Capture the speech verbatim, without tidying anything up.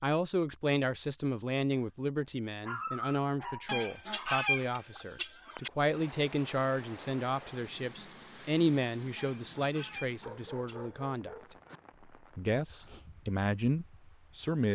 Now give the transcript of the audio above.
I also explained our system of landing with Liberty men, an unarmed patrol, properly officer, to quietly take in charge and send off to their ships any men who showed the slightest trace of disorderly conduct. Guess, imagine, surmise,